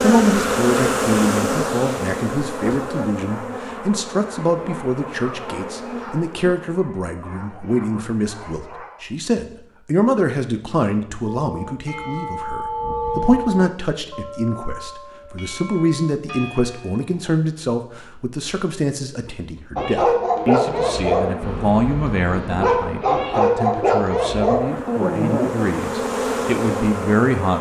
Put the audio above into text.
The moment is clear that Cain, in his law back in his favorite delusion, and struts about before the church gates in the character of a bridegroom waiting for Miss Gwilt. She said, "Your mother has declined to allow me to take leave of her." The point was not touched at the inquest, for the simple reason that the inquest only concerned itself with the circumstances attending her death. Easy to see that if a volume of air at that height had a temperature of 70 or 80 degrees, it would be very hot